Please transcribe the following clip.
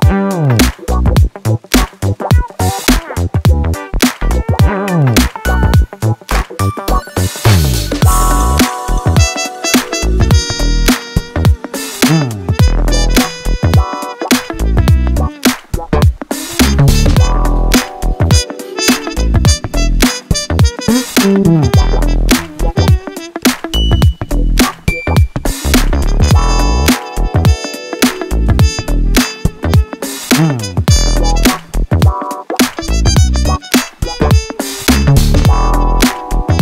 (no speech)